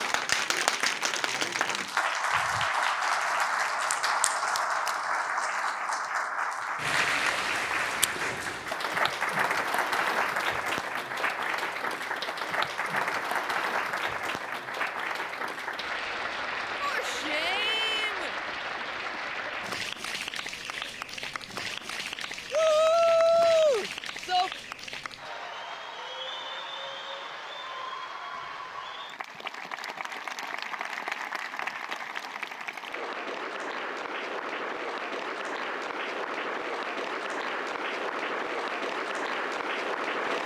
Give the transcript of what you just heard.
(no speech)